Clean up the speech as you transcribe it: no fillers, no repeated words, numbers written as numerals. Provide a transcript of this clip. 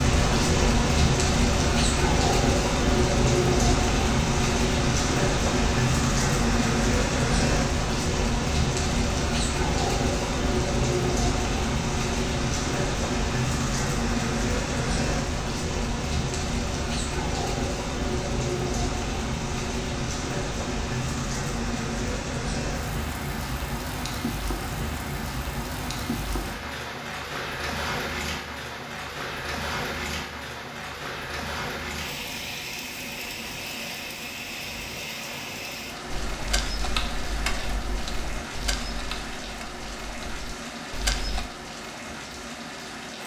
(no speech)